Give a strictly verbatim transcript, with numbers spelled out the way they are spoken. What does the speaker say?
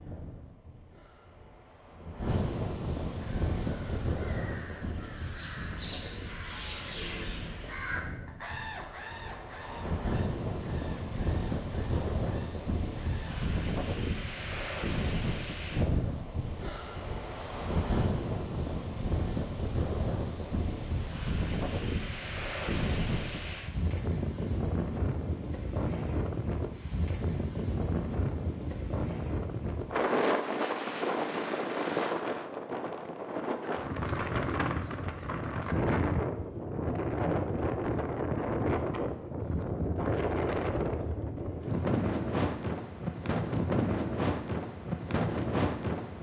(no speech)